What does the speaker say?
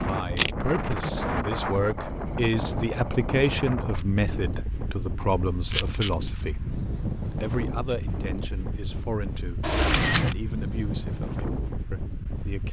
My purpose in this work is the application of method to the problems of philosophy. Every other intention is foreign to, and even abusive of it.